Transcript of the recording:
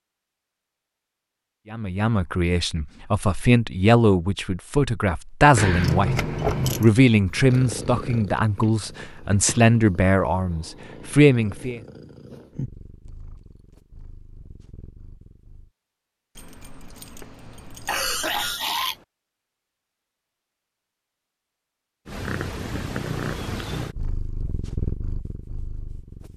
Yama creation of a faint yellow which would photograph dazzling white, revealing trim stocking the ankles and slender bare arms, framing faith.